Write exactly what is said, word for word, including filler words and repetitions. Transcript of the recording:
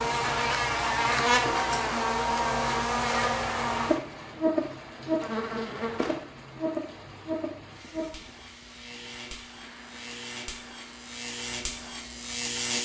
(no speech)